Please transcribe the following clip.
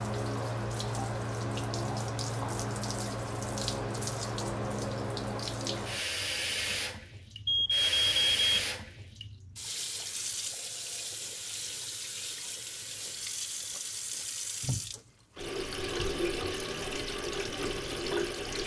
(no speech)